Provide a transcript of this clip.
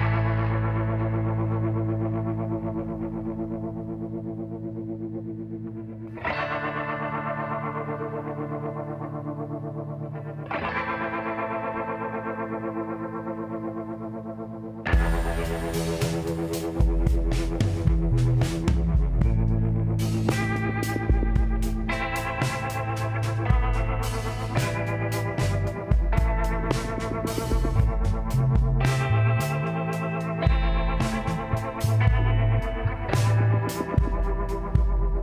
(no speech)